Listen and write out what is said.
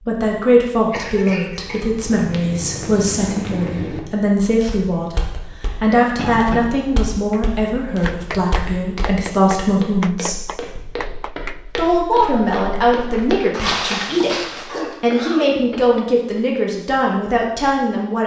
But that great vault below it, with its memories, was set in order, and then safely walled up, and after that nothing was more ever heard of Blackbeard and his lost Mohoons. Stole a watermelon out of the nigger patch and eat it, and he made me go and give the niggers a dime without telling them what